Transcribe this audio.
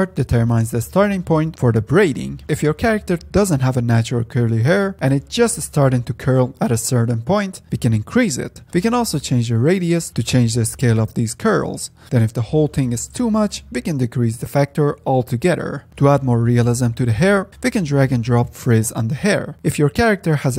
determines the starting point for the braiding. If your character doesn't have a natural curly hair and it's just starting to curl at a certain point, we can increase it. We can also change the radius to change the scale of these curls. Then if the whole thing is too much, we can decrease the factor altogether. To add more realism to the hair, we can drag and drop frizz on the hair. If your character has